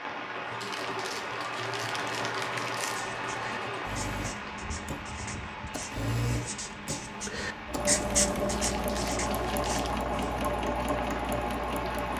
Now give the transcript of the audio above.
(no speech)